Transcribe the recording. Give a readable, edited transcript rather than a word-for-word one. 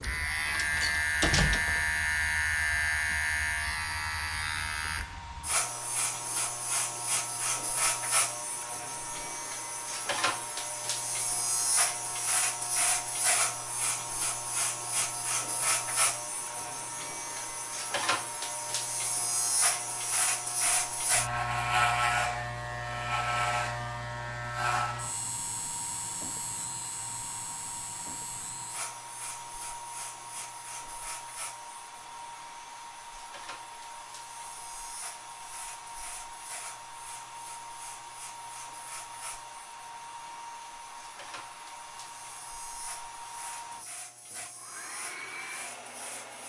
(no speech)